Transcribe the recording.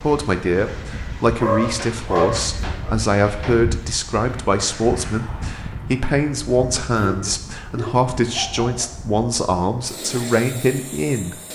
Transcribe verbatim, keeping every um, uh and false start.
Sport, my dear, like a restiff horse, as I have heard described by sportsmen. He pains one's hands and half disjoints one's arms to rein him in.